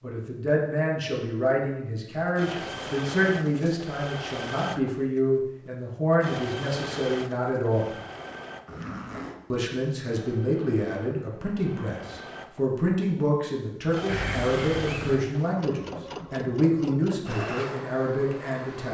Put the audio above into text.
But if the dead man shall be riding in his carriage, then certainly this time it shall not be for you, and the horn it is necessary not at all. Establishments has been lately added a printing press for printing books in the Turkish, Arabic, and Persian languages, and a weekly newspaper in Arabic and Italian.